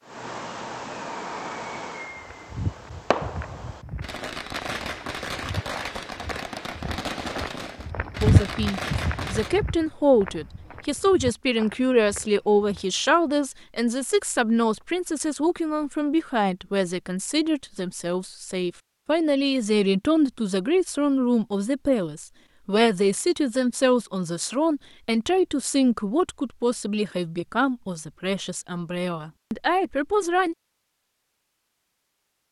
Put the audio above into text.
For the peace, the captain halted. His soldiers peering curiously over his shoulders, and the 6 sub-North princesses looking on from behind, where they considered themselves safe. Finally, they returned to the great throne room of the palace, where they seated themselves on the throne and tried to think what could possibly have become of the precious umbrella. And I propose running